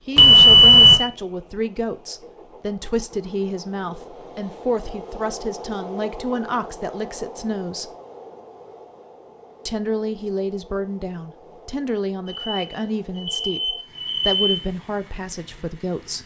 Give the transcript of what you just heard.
He who shall bring the satchel with 3 goats. Then twisted he his mouth, and forth he thrust his tongue, like to an ox that licks its nose. Tenderly he laid his burden down, tenderly on the crag uneven and steep, that would have been hard passage for the goats.